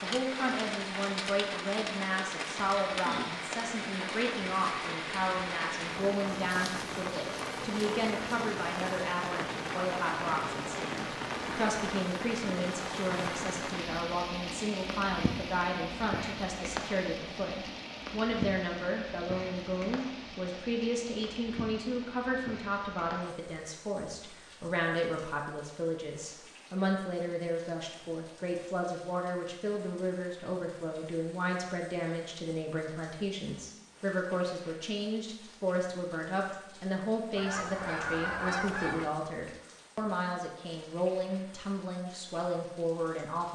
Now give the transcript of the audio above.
The whole front edge was one bright red mass of solid rock, incessantly breaking off from the towering mass and rolling down to the foot of it, to be again covered by another avalanche of white-hot rocks and sand. The crust became increasingly insecure and necessitated our walking in single file with the guide in front to test the security of the footing. One of their number, Ballon Boom, was previous to 1822 covered from top to bottom with a dense forest. Around it were populous villages. A month later, there gushed forth great floods of water which filled the rivers to overflow, doing widespread damage to the neighboring plantations. River courses were changed, forests were burnt up, and the whole face of the country was completely altered. 4 miles it came, rolling, tumbling, swelling forward, and off